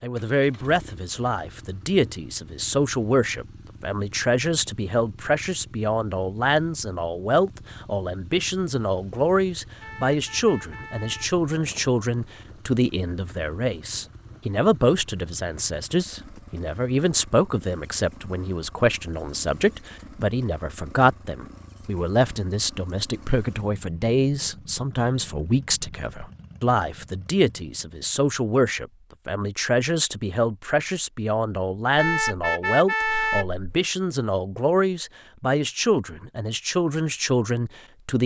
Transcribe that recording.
They were the very breath of his life, the deities of his social worship, the family treasures to be held precious beyond all lands and all wealth, all ambitions and all glories, by his children and his children's children to the end of their race. He never boasted of his ancestors. He never even spoke of them except when he was questioned on the subject, but he never forgot them. We were left in this domestic purgatory for days, sometimes for weeks together. Life, the deities of his social worship, the family treasures to be held precious beyond all lands and all wealth, all ambitions and all glories, by his children and his children's children to the